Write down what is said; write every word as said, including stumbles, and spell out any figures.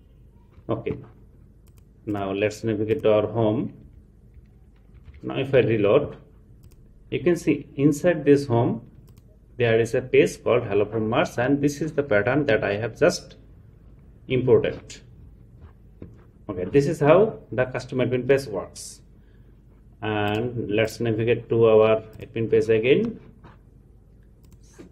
Okay, now let's navigate to our home. Now if I reload, you can see inside this home there is a page called Hello from Mars, and this is the pattern that I have just imported. Okay, this is how the custom admin page works. And let's navigate to our admin page again.